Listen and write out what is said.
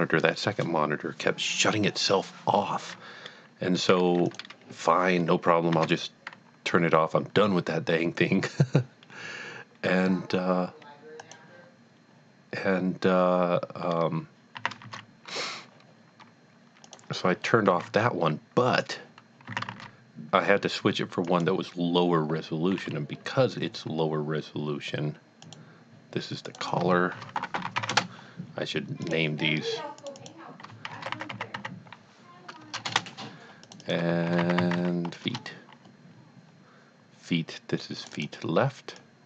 that second monitor kept shutting itself off. And so, fine, no problem, I'll just turn it off. I'm done with that dang thing. And so I turned off that one, but I had to switch it for one that was lower resolution, and because it's lower resolution, this is the color. I should name these. And feet. Feet, this is feet left.